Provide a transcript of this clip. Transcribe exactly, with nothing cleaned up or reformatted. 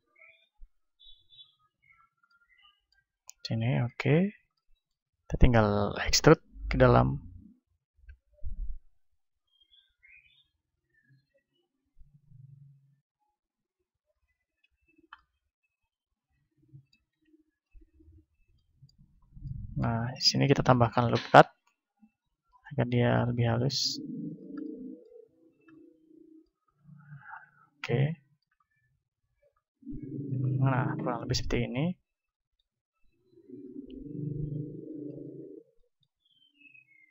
Sini, oke. Okay. Kita tinggal extrude ke dalam. Nah, di sini kita tambahkan loop cut agar dia lebih halus. Oke. Nah, kurang lebih seperti ini.